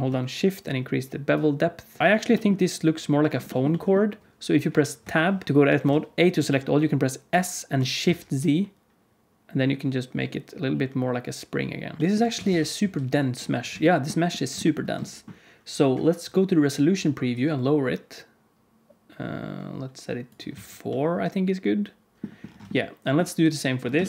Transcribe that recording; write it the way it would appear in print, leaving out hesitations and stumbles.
hold down Shift and increase the bevel depth. I actually think this looks more like a phone cord. So if you press Tab to go to edit mode, A to select all, you can press S and Shift Z. And then you can just make it a little bit more like a spring again. This is actually a super dense mesh. Yeah, this mesh is super dense. So let's go to the resolution preview and lower it. Let's set it to 4, I think is good. Yeah, and let's do the same for this.